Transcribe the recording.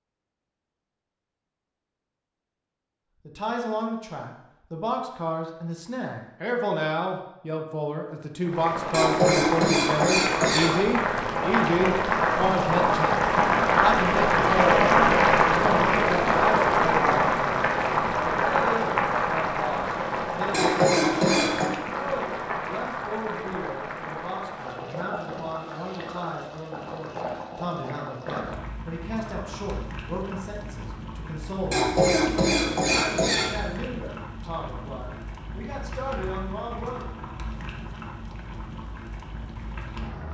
The ties along the track, the box cars, and the snag. "Careful now," yelled Fuller as the two box cars came closer together. "Easy, easy." The cars met check. "I can make the car run. We're going to make that box car run." "Steady!" called Boss. Then it was all action. "Go!" Left forward wheel of the box car was mounted upon one of the ties along the corner. Tom did not look up, but he cast out short, broken sentences to console himself. "Gotta get to Chattanooga," Tom replied. "We got started on the wrong run."